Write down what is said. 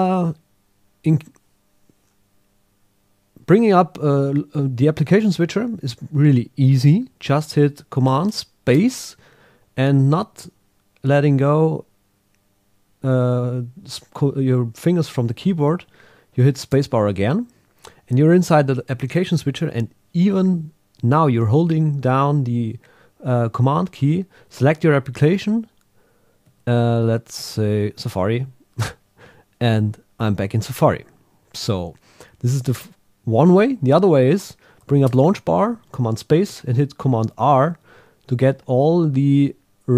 bringing up the application switcher is really easy. Just hit Command Space and not letting go your fingers from the keyboard. You hit spacebar again and you're inside the application switcher, and even now you're holding down the command key. Select your application, let's say Safari, and I'm back in Safari. So this is the one way. The other way is bring up launch bar, Command Space, and hit Command R to get all the